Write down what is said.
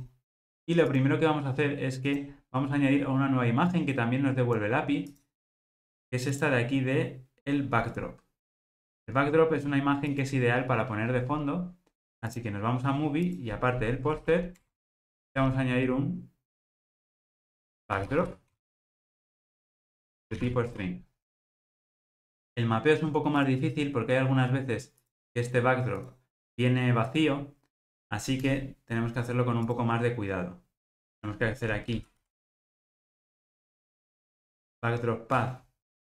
Y lo primero que vamos a hacer es que vamos a añadir una nueva imagen que también nos devuelve el API, que es esta de aquí de el backdrop. El backdrop es una imagen que es ideal para poner de fondo, así que nos vamos a Movie y aparte del póster vamos a añadir un backdrop de tipo string. El mapeo es un poco más difícil porque hay algunas veces que este backdrop viene vacío, así que tenemos que hacerlo con un poco más de cuidado. Tenemos que hacer aquí backdrop path